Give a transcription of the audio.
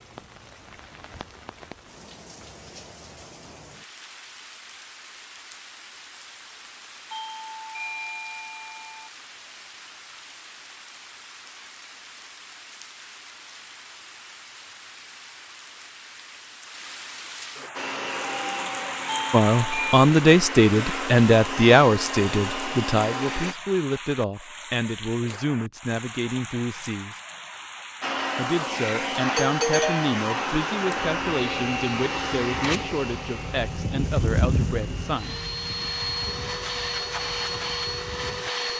While, on the day stated, and at the hour stated, the tide will peacefully lift it off, and it will resume its navigating through the seas. I did so, and found Captain Nemo busy with calculations in which there was no shortage of x and other algebraic signs.